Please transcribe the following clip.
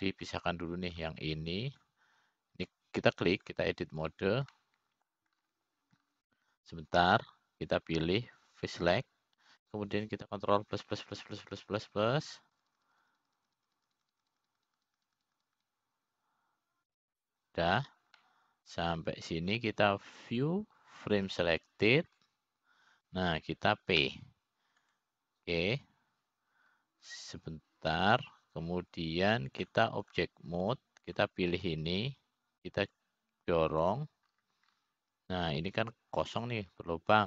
dipisahkan dulu nih yang ini. Ini kita klik, kita edit mode. Sebentar, kita pilih face select. Kemudian kita kontrol plus. Udah. Sampai sini kita view frame selected. Nah, kita P. Oke. Sebentar. Kemudian kita object mode. Kita pilih ini. Kita dorong. Nah, ini kan kosong nih, berlubang.